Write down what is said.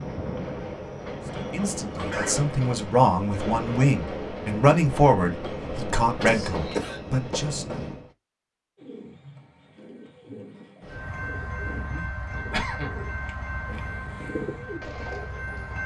Instantly that something was wrong with one wing, and running forward, he caught Redcoat, but just...